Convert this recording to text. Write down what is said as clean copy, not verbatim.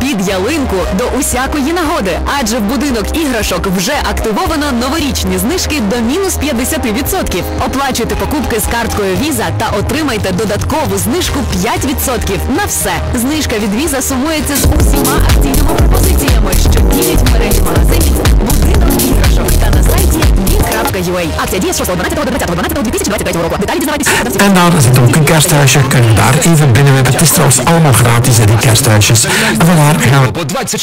під ялинку до усякої нагоди. Адже в будинок іграшок вже активовано новорічні знижки до мінус 50%. Оплачуйте покупки з карткою Visa та отримайте додаткову знижку 5% на все. Знижка від Visa сумується з усіма акційними пропозиціями, що діють в мережі магазинів будинок іграшок та на сайті mi.ua. Акція діє з 6 до 12.12.2023 року. Деталі дізнавайтесь. En dan is het ook een kersthuisje. Kunnen we daar even binnen. Het is trouwens allemaal gratis, die kersthuisjes. En vandaar gaan we...